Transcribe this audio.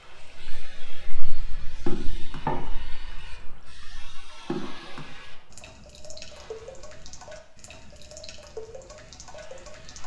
(no speech)